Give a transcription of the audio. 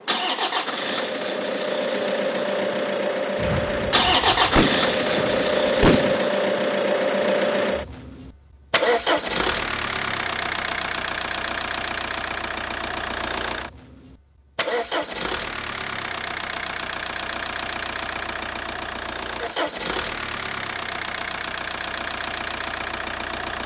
(no speech)